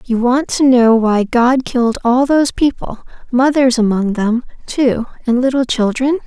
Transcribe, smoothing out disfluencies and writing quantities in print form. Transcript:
You want to know why God killed all those people, mothers among them, too, and little children?